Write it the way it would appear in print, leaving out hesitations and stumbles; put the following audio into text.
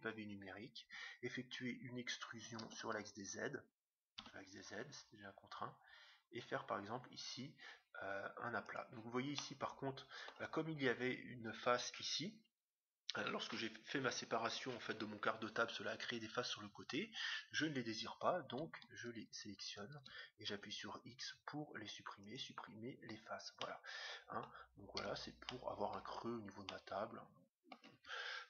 pavé numérique, effectuer une extrusion sur l'axe des Z, c'est déjà contraint, et faire par exemple ici un aplat. Donc vous voyez ici par contre, comme il y avait une face ici, lorsque j'ai fait ma séparation en fait de mon quart de table, cela a créé des faces sur le côté. Je ne les désire pas, donc je les sélectionne et j'appuie sur X pour les supprimer, les faces. Voilà. Donc voilà, c'est pour avoir un creux au niveau de ma table.